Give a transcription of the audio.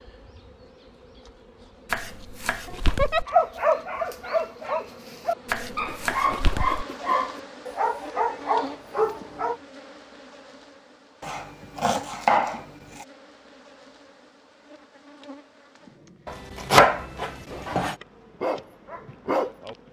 (no speech)